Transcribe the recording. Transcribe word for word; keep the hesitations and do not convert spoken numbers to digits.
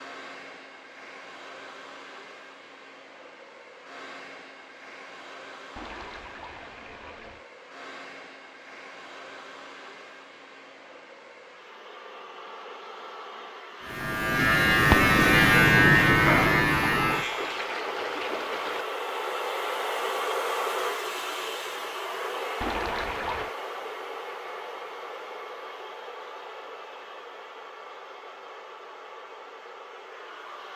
(no speech)